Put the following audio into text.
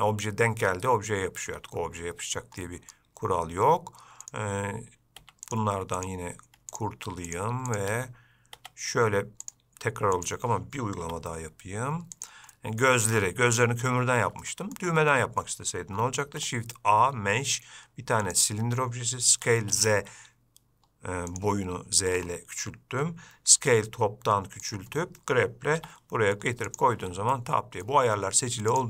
Obje denk geldi. Objeye yapışıyor artık. O objeye yapışacak diye bir kural yok. Bunlardan yine kurtulayım ve şöyle tekrar olacak ama bir uygulama daha yapayım. Gözlerini kömürden yapmıştım. Düğmeden yapmak isteseydim ne olacaktı? Shift A, Mesh, bir tane silindir objesi, Scale Z, boyunu Z ile küçülttüm. Scale top'tan küçültüp grep'le buraya getirip koyduğun zaman tap diye bu ayarlar seçili oldu.